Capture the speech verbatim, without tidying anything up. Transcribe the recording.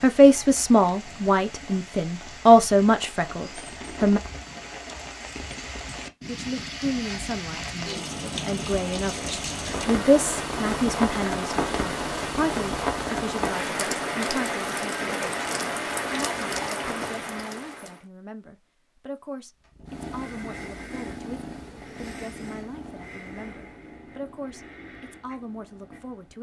Her face was small, white, and thin, also much freckled. Her mouth, which looked green in sunlight to me, and grey in others. With this, Matthew's companions were happy, partly because she was like a book, and partly because they were Matthew was the first day in my life that I can remember. But of course, it's all the more to look forward to, isn't it? The first dress in my life that I can remember. But of course, it's all the more to look forward to.